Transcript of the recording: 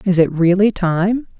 Is it really time?